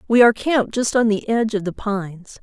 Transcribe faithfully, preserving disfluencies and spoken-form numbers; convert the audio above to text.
We are camped just on the edge of the pines.